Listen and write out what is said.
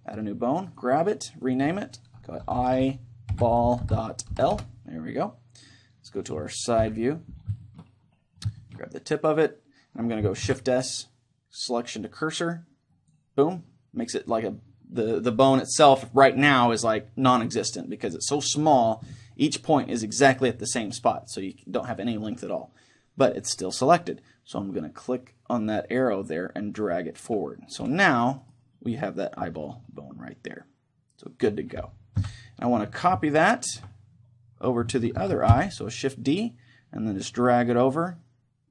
Add a new bone, grab it, rename it, call it eyeball.l. There we go. Let's go to our side view, grab the tip of it. I'm going to go Shift-S, selection to cursor, boom, makes it like the bone itself right now is like non-existent because it's so small. Each point is exactly at the same spot, so you don't have any length at all. But it's still selected. So I'm going to click on that arrow there and drag it forward. So now we have that eyeball bone right there. So good to go. And I want to copy that over to the other eye, so Shift-D, and then just drag it over